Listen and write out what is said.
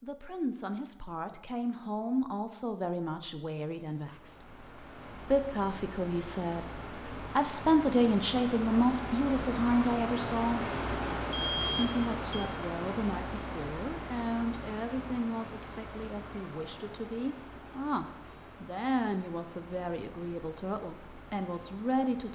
The prince, on his part, came home also very much wearied and vexed. "Big Kafiko," he said, "I've spent the day in chasing the most beautiful hind I ever saw." And he had slept well the night before, and everything was exactly as he wished it to be. Then he was a very agreeable turtle, and was ready to